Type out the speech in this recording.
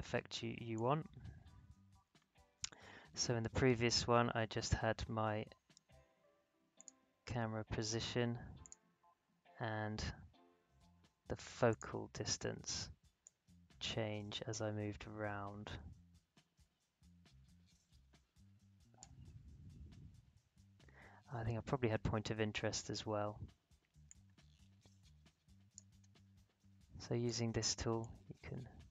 effect you want. So in the previous one, I just had my camera position and the focal distance change as I moved around. I think I probably had point of interest as well. So using this tool, you can